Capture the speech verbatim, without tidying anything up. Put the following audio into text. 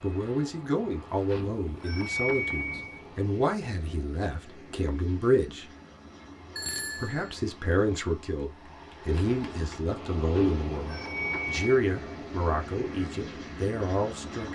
But where was he going all alone in these solitudes? And why had he left Camden Bridge? Perhaps his parents were killed, and he is left alone in the world. Algeria, Morocco, Egypt, they are all struck